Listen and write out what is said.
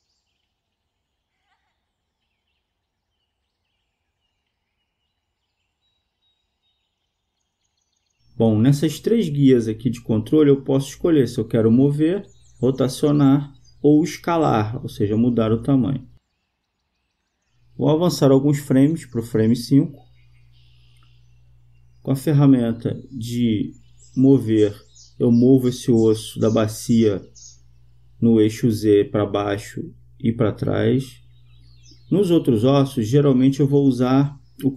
Bom, nessas 3 guias aqui de controle, eu posso escolher se eu quero mover, rotacionar ou escalar, ou seja, mudar o tamanho. Vou avançar alguns frames para o frame 5. Com a ferramenta de mover, eu movo esse osso da bacia no eixo Z para baixo e para trás. Nos outros ossos, geralmente eu vou usar o